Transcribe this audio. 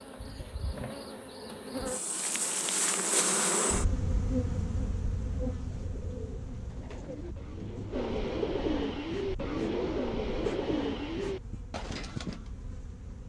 (no speech)